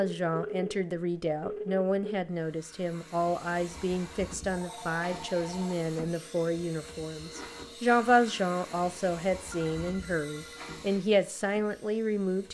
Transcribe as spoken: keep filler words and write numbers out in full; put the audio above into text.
Jean entered the redoubt. No one had noticed him, all eyes being fixed on the five chosen men in the four uniforms. Jean Valjean also had seen and heard, and he had silently removed